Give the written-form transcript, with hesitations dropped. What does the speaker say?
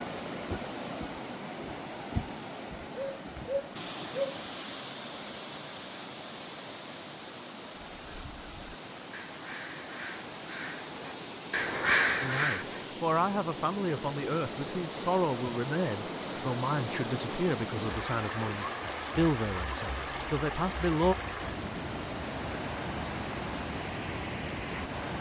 Nay, for I have a family upon the earth with whom sorrow will remain, though mine should disappear because of the sign of moon. Still they answer, till they pass below